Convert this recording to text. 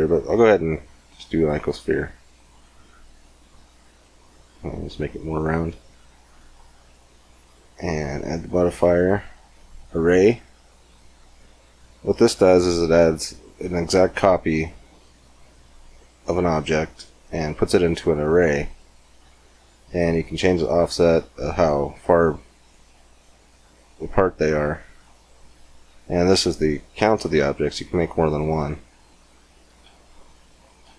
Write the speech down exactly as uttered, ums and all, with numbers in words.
But I'll go ahead and just do an icosphere. I'll just make it more round. And add the modifier array. What this does is it adds an exact copy of an object and puts it into an array. And you can change the offset of how far apart they are. And this is the count of the objects. You can make more than one.